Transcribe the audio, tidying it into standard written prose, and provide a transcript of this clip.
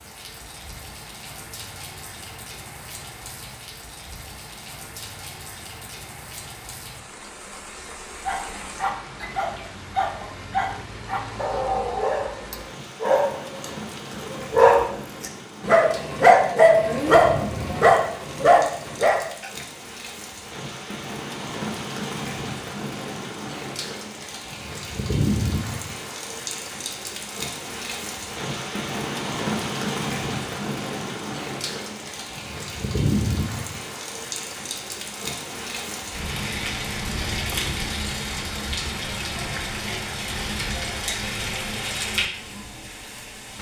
(no speech)